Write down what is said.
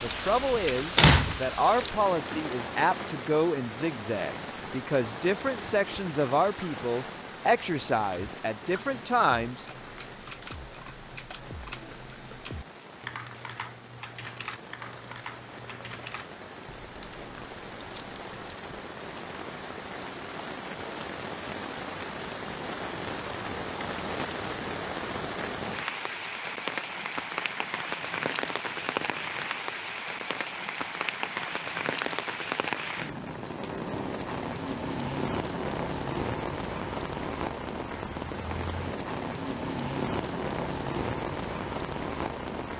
The trouble is that our policy is apt to go in zigzags because different sections of our people exercise at different times